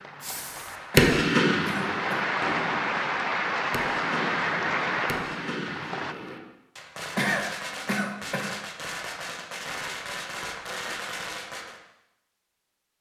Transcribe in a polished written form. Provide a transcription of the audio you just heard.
(no speech)